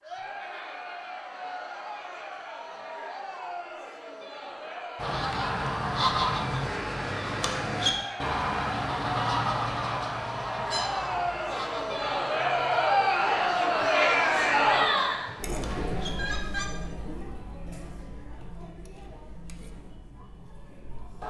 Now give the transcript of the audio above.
(no speech)